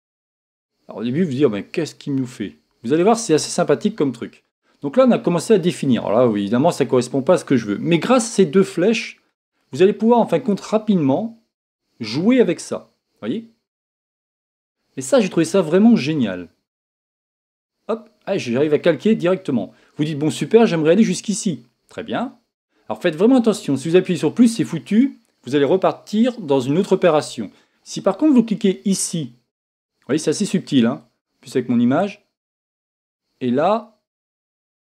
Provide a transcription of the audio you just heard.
Alors, au début, vous dire, mais qu'est-ce qu'il nous fait? Vous allez voir, c'est assez sympathique comme truc. Donc là, on a commencé à définir. Alors là, oui, évidemment, ça ne correspond pas à ce que je veux. Mais grâce à ces deux flèches, vous allez pouvoir, en fin de compte, rapidement jouer avec ça. Vous voyez? Et ça, j'ai trouvé ça vraiment génial. Hop, j'arrive à calquer directement. Vous dites, bon, super, j'aimerais aller jusqu'ici. Très bien. Alors faites vraiment attention. Si vous appuyez sur plus, c'est foutu. Vous allez repartir dans une autre opération. Si par contre, vous cliquez ici, vous voyez, c'est assez subtil, hein, plus avec mon image. Et là,